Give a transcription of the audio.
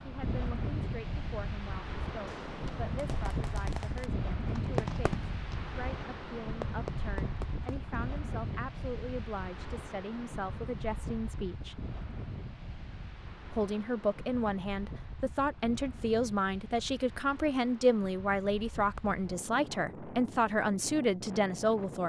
He had been looking straight before him while she spoke, but this brought his eyes to hers again, into her face, bright, appealing, upturned, and he found himself absolutely obliged to steady himself with a jesting speech. Holding her book in one hand, the thought entered Theo's mind that she could comprehend dimly why Lady Throckmorton disliked her, and thought her unsuited to Dennis Oglethorpe.